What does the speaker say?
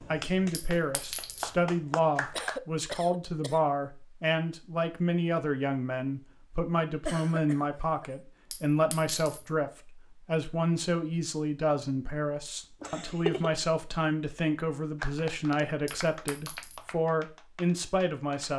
I came to Paris, studied law, was called to the bar, and, like many other young men, put my diploma in my pocket and let myself drift, as one so easily does in Paris, not to leave myself time to think over the position I had accepted, for, in spite of myself,